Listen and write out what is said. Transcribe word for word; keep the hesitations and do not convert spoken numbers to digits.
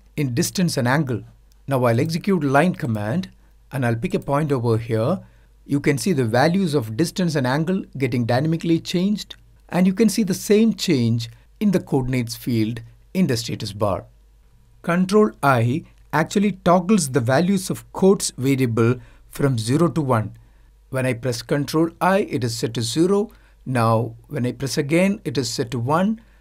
in distance and angle. Now I'll execute line command and I'll pick a point over here. You can see the values of distance and angle getting dynamically changed, and you can see the same change in the coordinates field in the status bar. Control I actually toggles the values of quotes variable from zero to one. When I press Control I, it is set to zero. Now when I press again, it is set to one.